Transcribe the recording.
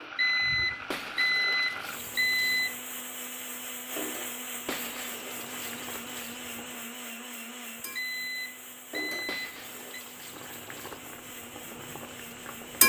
(no speech)